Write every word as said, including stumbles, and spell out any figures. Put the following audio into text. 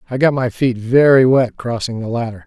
I got my feet very wet crossing the ladder.